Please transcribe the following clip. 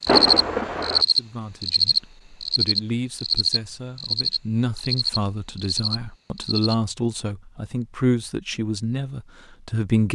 disadvantage in it, that it leaves the possessor of it nothing farther to desire. Not to the last also, I think, proves that she was never to have been